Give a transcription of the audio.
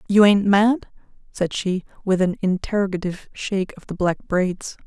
"You ain't mad?" said she, with an interrogative shake of the black braids.